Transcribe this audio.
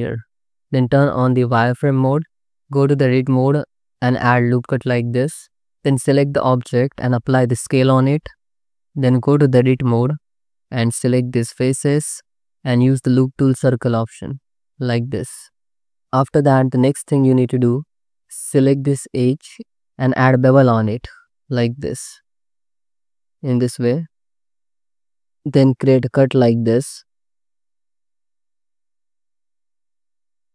here. Then turn on the wireframe mode, go to the rig mode and add loop cut like this. Then select the object and apply the scale on it. Then go to the edit mode and select these faces and use the loop tool circle option like this. After that, the next thing you need to do, select this edge and add bevel on it like this, in this way. Then create a cut like this.